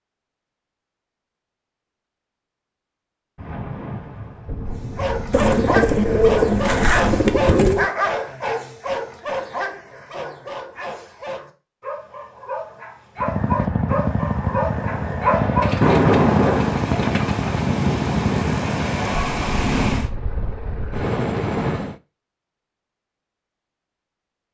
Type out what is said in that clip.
(no speech)